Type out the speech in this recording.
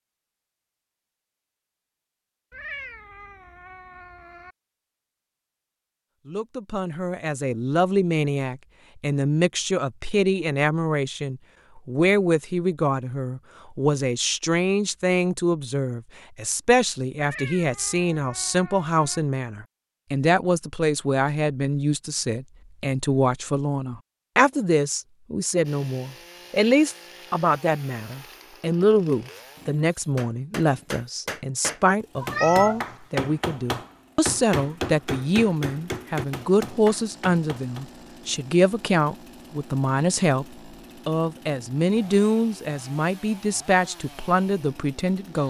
Looked upon her as a lovely maniac, and the mixture of pity and admiration wherewith he regarded her was a strange thing to observe, especially after he had seen our simple house and manor. And that was the place where I had been used to sit and to watch for Lorna. After this, we said no more, at least about that matter, and little Ruth, the next morning, left us, in spite of all that we could do. It was settled that the yeomen, having good horses under them, should give account, with the miners' help, of as many Doones as might be dispatched to plunder the pretended gold.